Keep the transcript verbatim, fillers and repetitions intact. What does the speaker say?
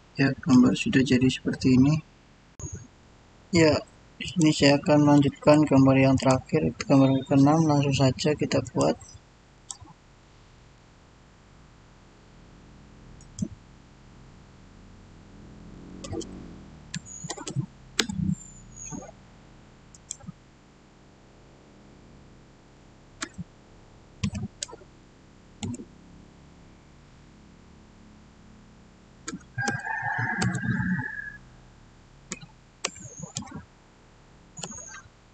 Ya, gambar sudah jadi seperti ini. Ya, di sini saya akan melanjutkan gambar yang terakhir, itu gambar keenam. Langsung saja kita buat.